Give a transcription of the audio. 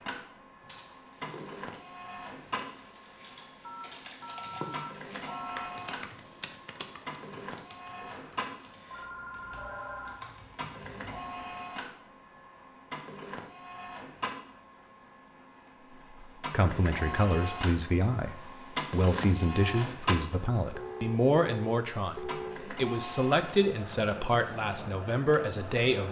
Complementary colors please the eye. Well-seasoned dishes please the palate. More and more trying. It was selected and set apart last November as a day of